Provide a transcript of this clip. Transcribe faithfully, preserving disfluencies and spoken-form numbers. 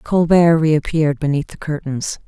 Colbert reappeared beneath the curtains.